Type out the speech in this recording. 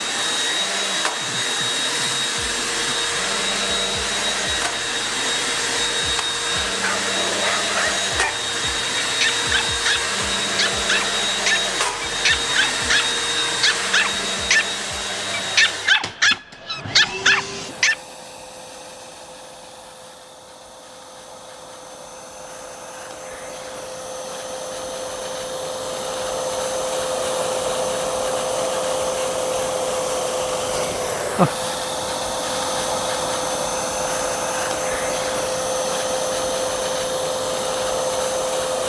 (no speech)